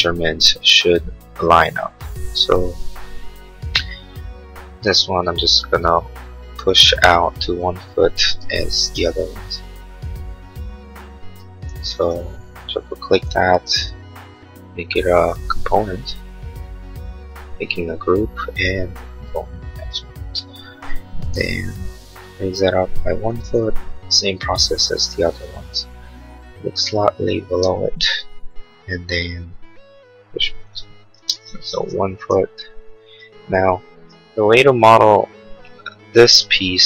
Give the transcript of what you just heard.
measurements should line up. So this one I'm just gonna push out to 1 foot as the other ones. So triple click that, make it a component, making a group, and next one. Then raise that up by 1 foot, same process as the other ones. Look slightly below it, and then push. So 1 foot. Now the way to model this piece